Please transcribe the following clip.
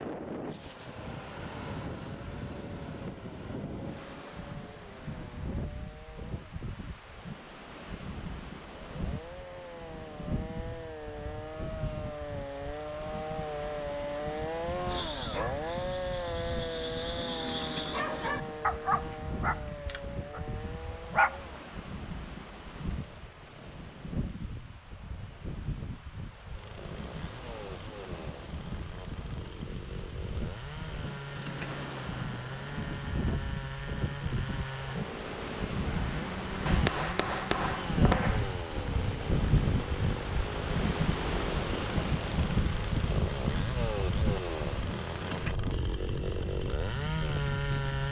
(no speech)